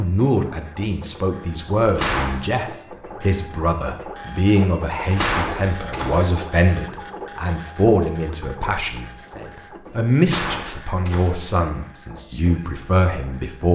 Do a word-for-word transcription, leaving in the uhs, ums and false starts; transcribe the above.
Nur ad-Din spoke these words in jest. His brother, being of a hasty temper, was offended, and falling into a passion, said, "A mischief upon your son, since you prefer him before